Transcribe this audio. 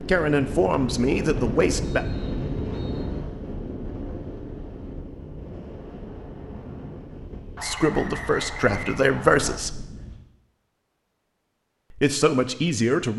Karen informs me that the waste bag... scribbled the first draft of their verses. It's so much easier to